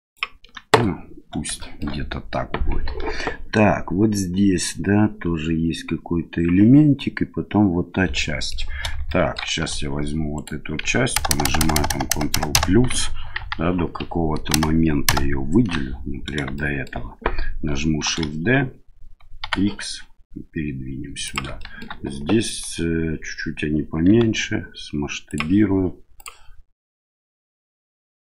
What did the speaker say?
Ну, пусть где-то так будет. Так, вот здесь, да, тоже есть какой-то элементик. И потом вот та часть. Так, сейчас я возьму вот эту часть, понажимаю там Ctrl+, да, до какого-то момента ее выделю. Например, до этого. Нажму Shift-D, X. Передвинем сюда. Здесь чуть-чуть они поменьше. Смасштабирую.